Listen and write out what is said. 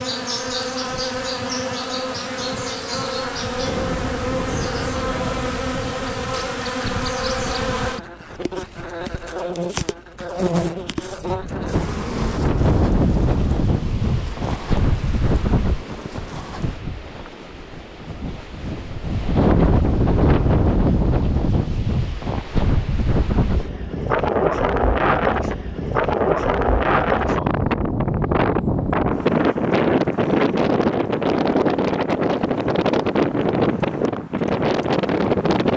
(no speech)